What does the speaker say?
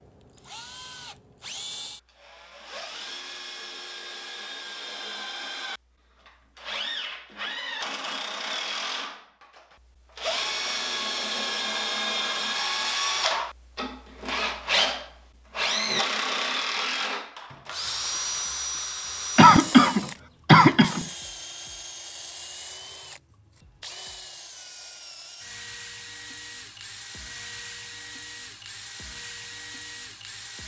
(no speech)